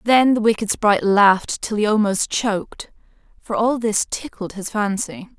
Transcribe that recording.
Then the wicked sprite laughed till he almost choked, for all this tickled his fancy.